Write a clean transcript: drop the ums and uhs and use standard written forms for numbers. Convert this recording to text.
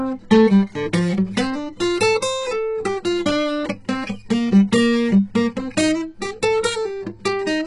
(no speech)